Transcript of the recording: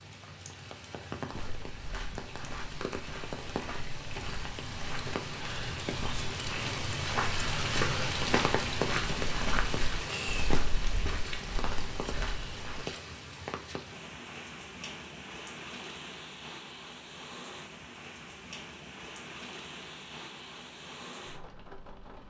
(no speech)